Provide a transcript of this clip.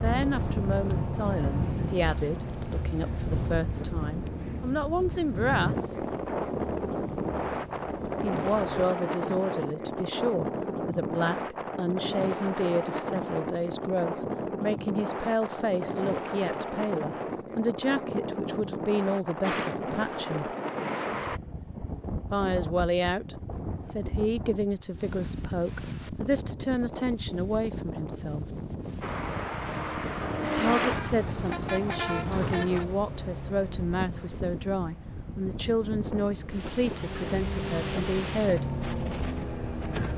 Then, after a moment's silence, he added, looking up for the first time, "I'm not wanting brass." He was rather disorderly, to be sure, with a black, unshaven beard of several days' growth, making his pale face look yet paler, and a jacket which would have been all the better for patching. "Fire's welly out," said he, giving it a vigorous poke, as if to turn attention away from himself. Margaret said something, she hardly knew what, her throat and mouth were so dry, and the children's noise completely prevented her from being heard.